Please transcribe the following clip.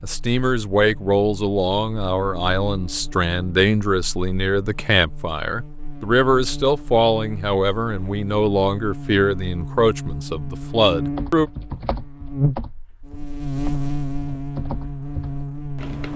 A steamer's wake rolls along our island strand dangerously near the campfire. The river is still falling, however, and we no longer fear the encroachments of the flood.